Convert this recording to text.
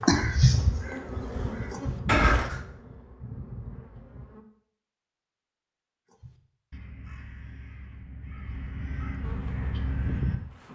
(no speech)